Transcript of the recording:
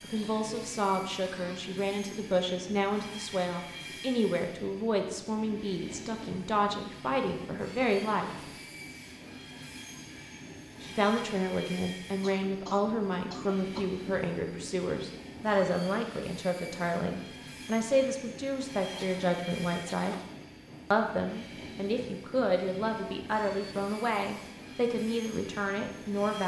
A convulsive sob shook her, and she ran into the bushes, now into the swale, anywhere to avoid the swarming bees, ducking, dodging, fighting for her very life. She found the trail again and ran with all her might from the view of her angered pursuers. "That is unlikely," interrupted Tarling, "and I say this with due respect for your judgment, Whiteside. You love them, and if you could, your love would be utterly thrown away. They could neither return it nor